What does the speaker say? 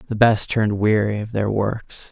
The best turned weary of their works.